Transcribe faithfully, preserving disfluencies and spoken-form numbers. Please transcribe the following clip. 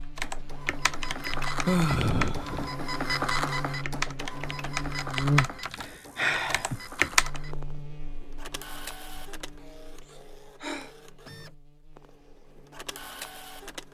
(no speech)